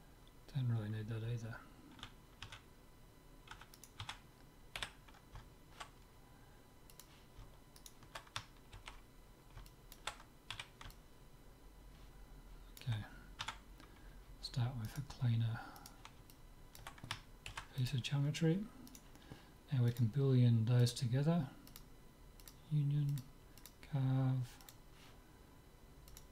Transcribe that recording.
Tên rồi này từ đây ra. Okay. Start with a cleaner piece of geometry. Now we can boolean those together. Union, carve,